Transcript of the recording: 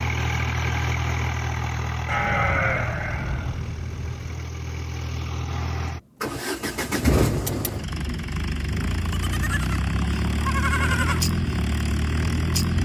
(no speech)